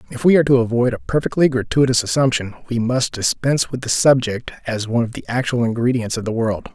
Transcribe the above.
If we are to avoid a perfectly gratuitous assumption, we must dispense with the subject as one of the actual ingredients of the world.